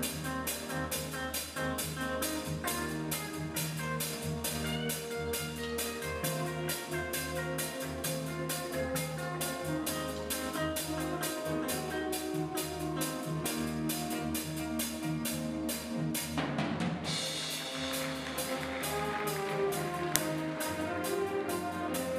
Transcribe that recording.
(no speech)